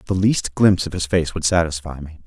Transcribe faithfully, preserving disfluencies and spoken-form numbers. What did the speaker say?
The least glimpse of his face would satisfy me.